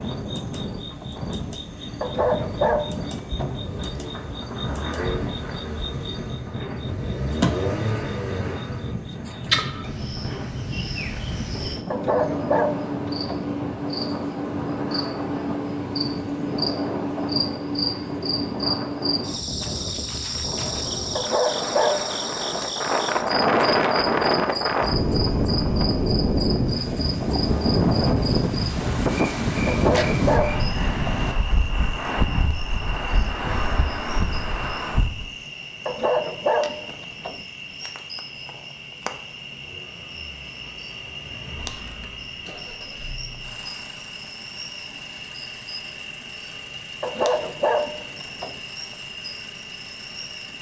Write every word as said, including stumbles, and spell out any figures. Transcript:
(no speech)